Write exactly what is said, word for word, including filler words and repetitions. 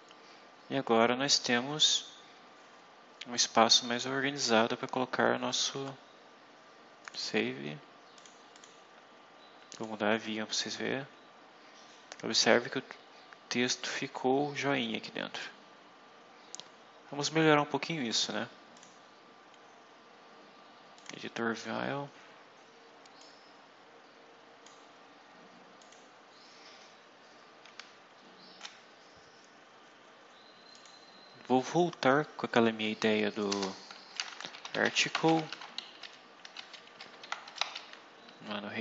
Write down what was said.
E agora nós temos um espaço mais organizado para colocar nosso save. Vou mudar a via para vocês verem. Observe que o texto ficou joinha aqui dentro. Vamos melhorar um pouquinho isso, né? Editor file. Vou voltar com aquela minha ideia do article. Mano,